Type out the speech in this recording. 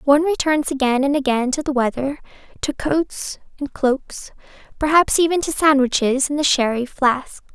One returns again and again to the weather, to coats and cloaks, perhaps even to sandwiches in the sherry flask.